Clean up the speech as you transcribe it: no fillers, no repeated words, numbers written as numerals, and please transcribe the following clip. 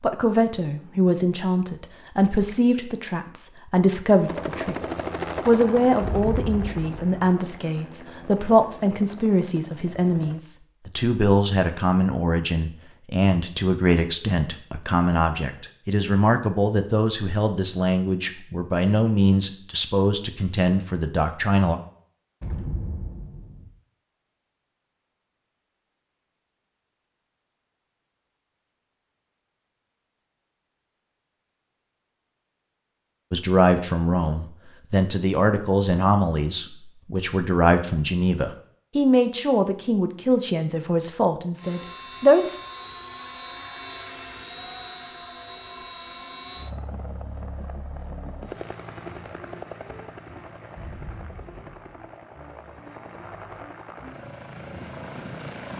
But Corvetto, who was enchanted, and perceived the traps, and discovered the tricks, was aware of all the intrigues and the ambuscades, the plots and conspiracies of his enemies. The two bills had a common origin, and, to a great extent, a common object. It is remarkable that those who held this language were by no means disposed to contend for the doctrinal was derived from Rome, than to the articles and homilies which were derived from Geneva. He made sure the king would kill Cienzo for his fault, and said, "Don't